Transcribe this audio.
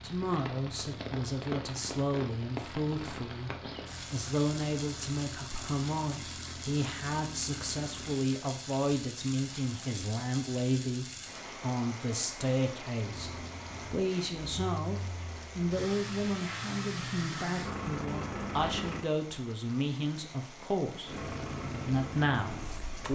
Tomorrow was averted slowly and thoughtfully, as though unable to make up her mind. He had successfully avoided meeting his landlady on the staircase. "Please yourself," and the old woman handed him back her wallet. "I shall go to Razumihin's, of course." "Not now."